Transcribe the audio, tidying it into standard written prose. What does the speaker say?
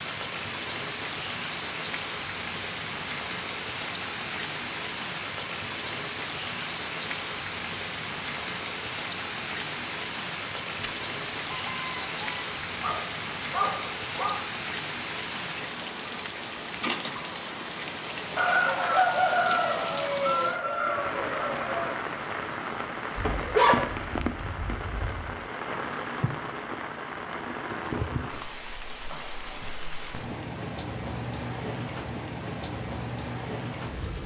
(no speech)